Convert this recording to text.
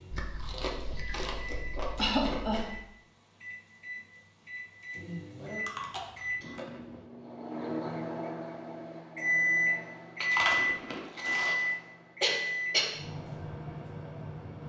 (no speech)